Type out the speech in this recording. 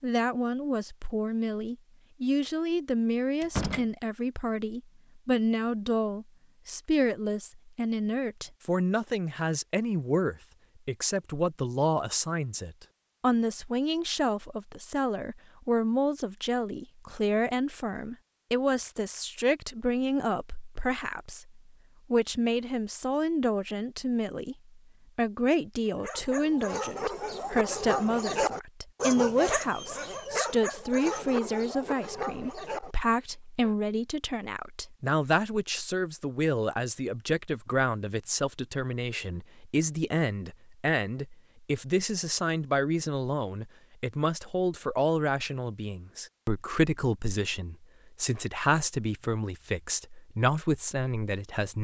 That one was poor Milly, usually the merriest in every party, but now dull, spiritless, and inert. For nothing has any worth except what the law assigns it. On the swinging shelf of the cellar were molds of jelly, clear and firm. It was this strict bringing up, perhaps, which made him so indulgent to Milly. A great deal too indulgent, her stepmother thought. In the woodhouse stood 3 freezers of ice cream, packed and ready to turn out. Now that which serves the will as the objective ground of its self-determination is the end, and, if this is assigned by reason alone, it must hold for all rational beings. For critical position, since it has to be firmly fixed, notwithstanding that it has